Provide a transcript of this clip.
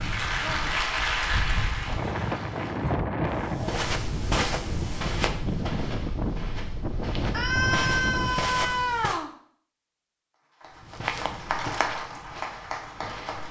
(no speech)